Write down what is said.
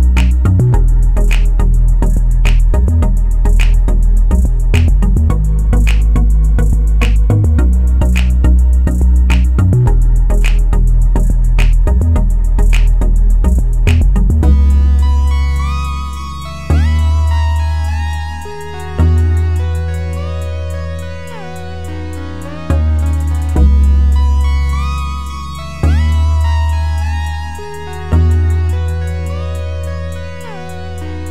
(no speech)